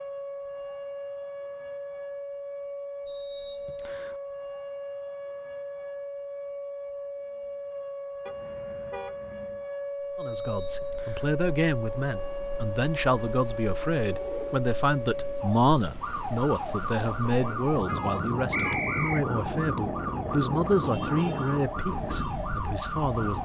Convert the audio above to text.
As gods, and play their game with men, and then shall the gods be afraid when they find that Mana knoweth that they have made worlds while he rested. Memory or fable, whose mothers are 3 grey peaks, and whose father was